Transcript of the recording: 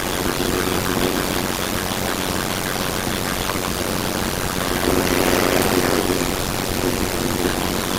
(no speech)